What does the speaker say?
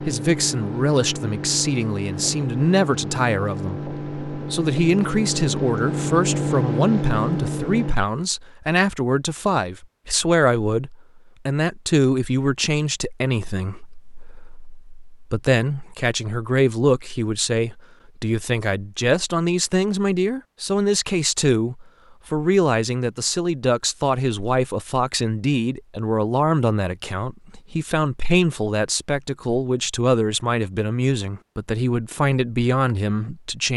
His vixen relished them exceedingly and seemed never to tire of them, so that he increased his order first from 1 pound to 3 pounds, and afterward to 5. I swear I would, and that too if you were changed to anything. But then, catching her grave look, he would say, "Do you think I'd jest on these things, my dear?" So in this case too, for realizing that the silly ducks thought his wife a fox indeed, and were alarmed on that account, he found painful that spectacle which to others might have been amusing, but that he would find it beyond him to change